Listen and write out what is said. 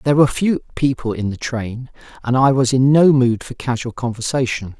There were few people in the train, and I was in no mood for casual conversation.